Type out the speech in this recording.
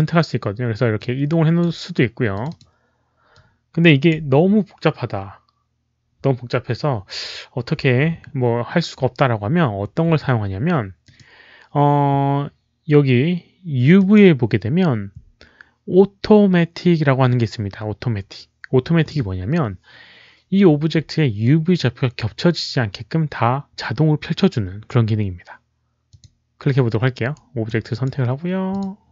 선택할 수 있거든요. 그래서 이렇게 이동을 해 놓을 수도 있고요. 근데 이게 너무 복잡하다. 너무 복잡해서 어떻게 뭐 할 수가 없다라고 하면 어떤 걸 사용하냐면 여기 UV에 보게 되면 오토매틱이라고 하는 게 있습니다. 오토매틱이 뭐냐면 이 오브젝트에 UV 좌표가 겹쳐지지 않게끔 다 자동으로 펼쳐주는 그런 기능입니다. 클릭해 보도록 할게요. 오브젝트 선택을 하고요.